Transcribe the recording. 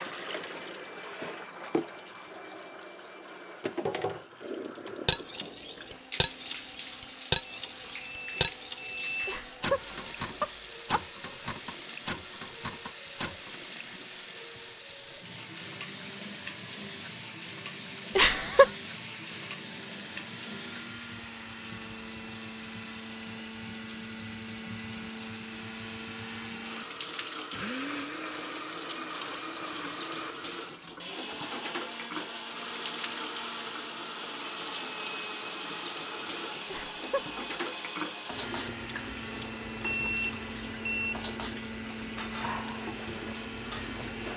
(no speech)